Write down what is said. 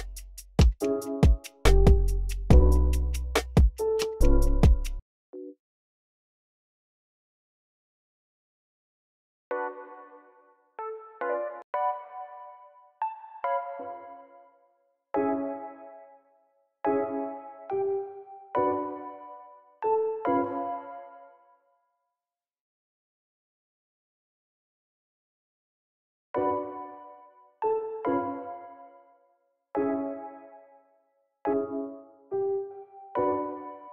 (no speech)